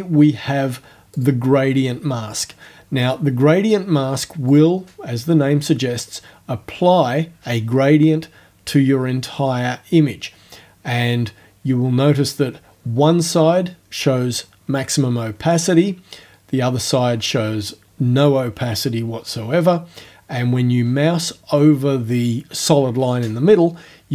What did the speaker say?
we have the gradient mask. Now, the gradient mask will, as the name suggests, apply a gradient to your entire image. And you will notice that one side shows maximum opacity, the other side shows no opacity whatsoever. And when you mouse over the solid line in the middle,